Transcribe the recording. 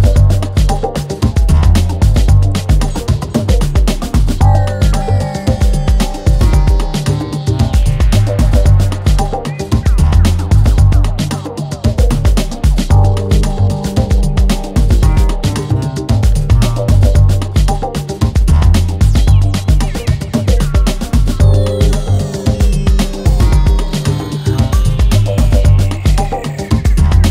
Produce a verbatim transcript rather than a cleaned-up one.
(no speech)